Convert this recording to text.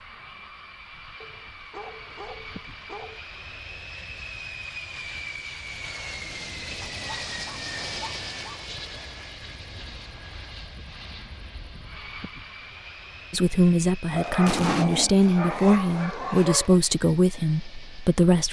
With whom Mazeppa had come to an understanding beforehand were disposed to go with him, but the rest